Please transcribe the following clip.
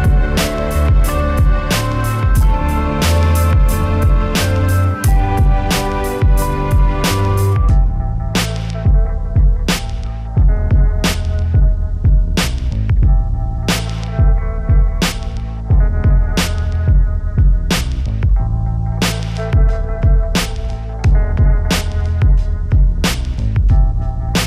(no speech)